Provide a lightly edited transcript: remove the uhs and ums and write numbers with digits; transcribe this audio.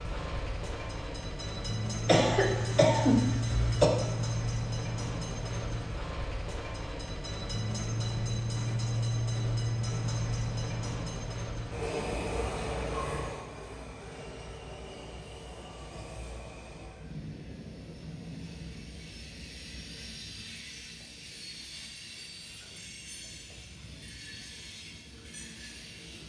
(no speech)